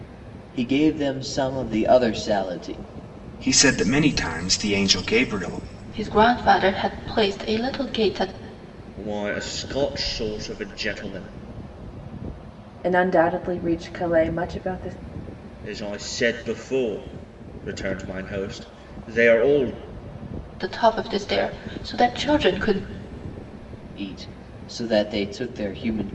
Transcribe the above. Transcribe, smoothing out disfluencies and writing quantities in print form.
He gave them some of the other salad. He said that many times the angel Gabriel, his grandfather, had placed a little gate at... Why, a Scotch sort of a gentleman. And undoubtedly reached Calais much about this. As I said before, returned mine host, they are all... the top of the stair, so that children could... eat, so that they took their human